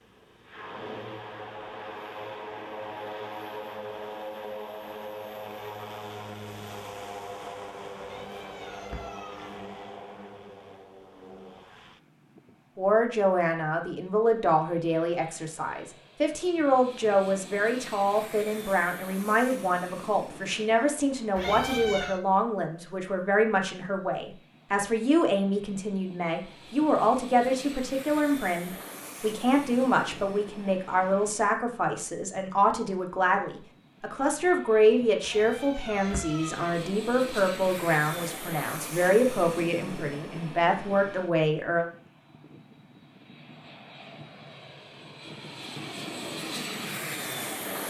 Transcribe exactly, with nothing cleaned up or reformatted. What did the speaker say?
Or Joanna, the invalid doll, her daily exercise. Fifteen-year-old Jo was very tall, thin, and brown, and reminded one of a colt, for she never seemed to know what to do with her long limbs, which were very much in her way. As for you, Amy, continued Meg, you were altogether too particular and prim. We can't do much, but we can make our little sacrifices, and ought to do it gladly. A cluster of grave yet cheerful pansies on a deeper purple ground was pronounced very appropriate and pretty, and Beth worked away early.